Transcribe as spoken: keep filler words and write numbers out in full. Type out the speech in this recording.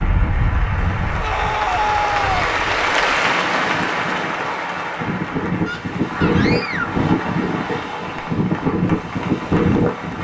(no speech)